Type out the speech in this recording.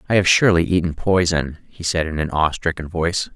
"I have surely eaten poison," he said in an awe-stricken voice.